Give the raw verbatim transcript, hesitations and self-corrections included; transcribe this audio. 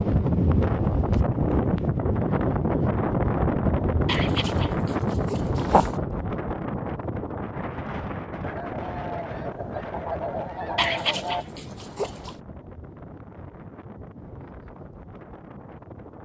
(no speech)